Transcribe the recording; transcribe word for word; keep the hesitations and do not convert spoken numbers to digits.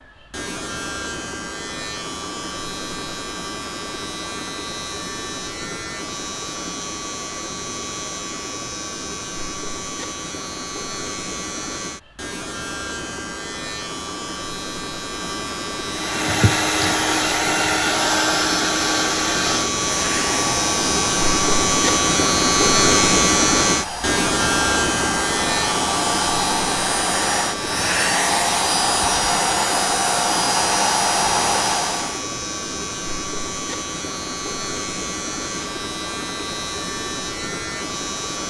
(no speech)